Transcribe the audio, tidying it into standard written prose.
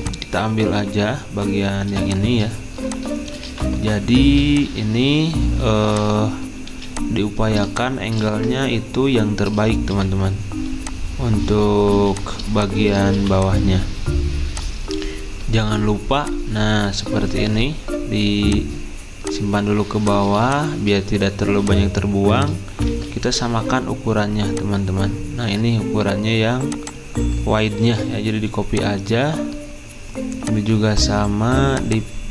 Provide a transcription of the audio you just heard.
kita ambil aja bagian yang ini ya. Jadi ini diupayakan angle-nya itu yang terbaik teman-teman untuk bagian bawahnya. Jangan lupa, nah seperti ini disimpan dulu ke bawah biar tidak terlalu banyak terbuang. Kita samakan ukurannya teman-teman. Nah ini ukurannya yang wide-nya ya, jadi di copy aja. Ini juga sama,